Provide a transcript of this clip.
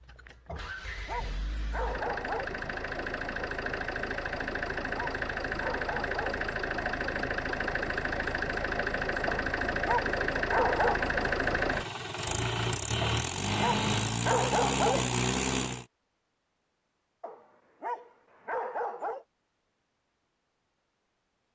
(no speech)